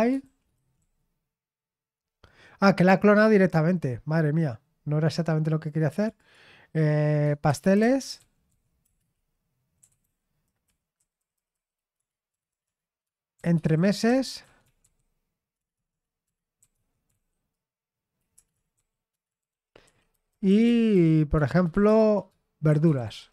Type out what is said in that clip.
Ah, que la ha clonado directamente. Madre mía. No era exactamente lo que quería hacer. Pasteles. Entremeses. Y, por ejemplo, verduras.